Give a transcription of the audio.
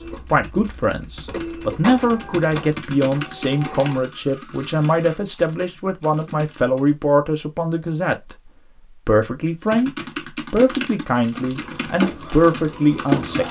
quite good friends, but never could I get beyond the same comradeship which I might have established with one of my fellow reporters upon the Gazette. Perfectly frank, perfectly kindly, and perfectly